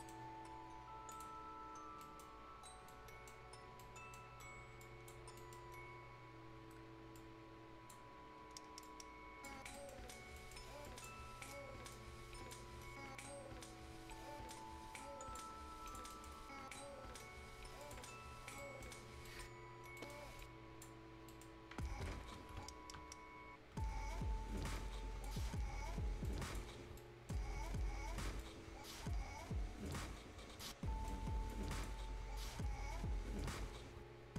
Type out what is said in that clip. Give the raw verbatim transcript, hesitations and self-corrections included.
(no speech)